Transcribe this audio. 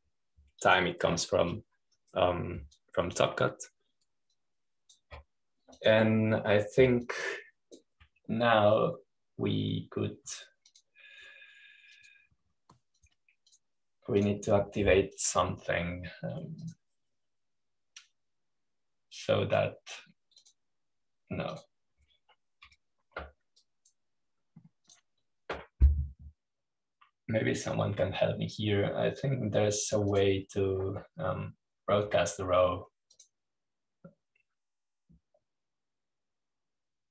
time it comes from Top Cut. And I think now we need to activate something so that, no. Maybe someone can help me here. I think there's a way to broadcast the row.